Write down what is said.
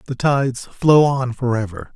The tides flow on forever.